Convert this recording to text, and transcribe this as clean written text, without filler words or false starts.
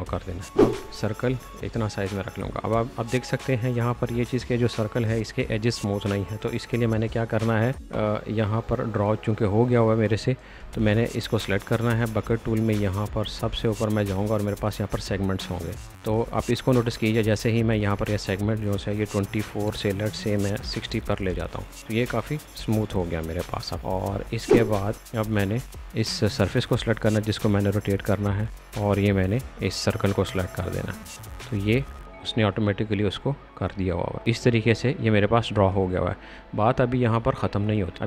कर देना। अब सर्कल इतना साइज़ में रख लूँगा। अब आप देख सकते हैं यहाँ पर ये चीज़ के जो सर्कल है इसके एजेस स्मूथ नहीं है, तो इसके लिए मैंने क्या करना है, यहाँ पर ड्रॉ चूँकि हो गया हुआ है मेरे से, तो मैंने इसको सेलेक्ट करना है। बकेट टूल में यहाँ पर सबसे ऊपर मैं जाऊँगा और मेरे पास यहाँ पर सेगमेंट्स होंगे। तो आप इसको नोटिस कीजिए, जैसे ही मैं यहाँ पर यह सेगमेंट जो है ये 24 से लेट से मैं 60 पर ले जाता हूँ, तो ये काफ़ी स्मूथ हो गया मेरे पास अब। और इसके बाद अब मैंने इस सरफेस को सेलेक्ट करना जिसको मैंने रोटेट करना है, और ये मैंने इस सर्कल को सेलेक्ट कर देना, तो ये उसने ऑटोमेटिकली उसको कर दिया हुआ है। इस तरीके से ये मेरे पास ड्रॉ हो गया हुआ है। बात अभी यहाँ पर ख़त्म नहीं होती।